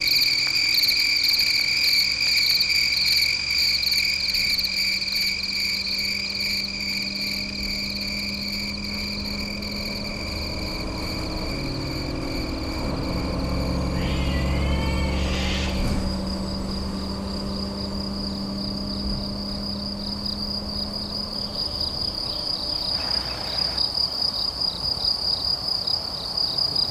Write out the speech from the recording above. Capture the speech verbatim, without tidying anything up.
(no speech)